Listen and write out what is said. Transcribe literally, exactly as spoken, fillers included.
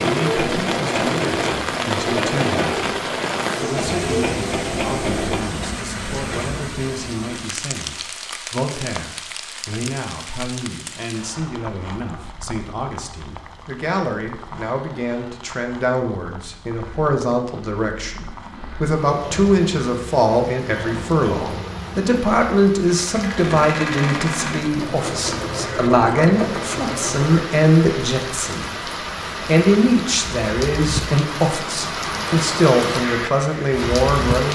He might be saying. Voltaire, Raynal, Paris, and singularly enough, Saint Augustine. The gallery now began to trend downwards in a horizontal direction, with about two inches of fall in every furlong. The department is subdivided into three offices, Lagen, Flotsam, and Jetsam, and in each there is an office, distilled from the pleasantly warm running